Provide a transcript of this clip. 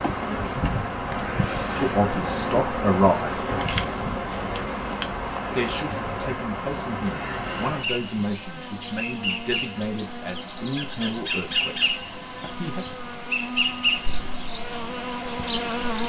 to offer stock arrive. There should have taken place in him one of those emotions which may be designated as internal earthquakes.